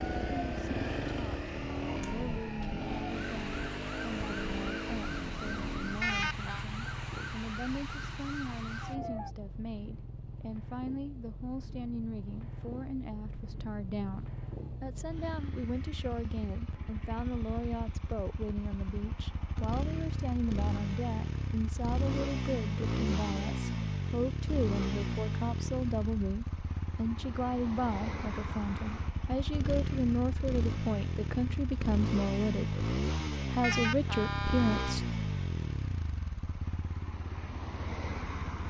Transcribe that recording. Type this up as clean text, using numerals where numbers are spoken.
Abundance of spun line and seizing stuff made, and finally the whole standing rigging, fore and aft, was tarred down. At sundown we went to shore again, and found the Loriotte's boat waiting on the beach. While we were standing about on deck, we saw the little brig drifting by us, hove to under her foretopsail double reef, and she glided by like a phantom. As you go to the northward of the point, the country becomes more wooded, has a richer appearance.